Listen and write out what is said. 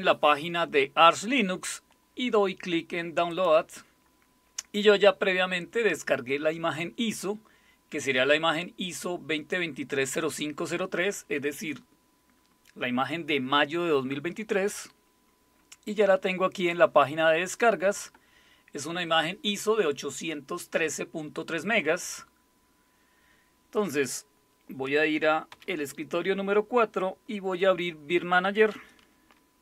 la página de Arch Linux y doy clic en Download. Y yo ya previamente descargué la imagen ISO, que sería la imagen ISO 2023-0503, es decir, la imagen de mayo de 2023. Y ya la tengo aquí en la página de descargas. Es una imagen ISO de 813.3 megas. Entonces voy a ir a el escritorio número 4 y voy a abrir Vir Manager.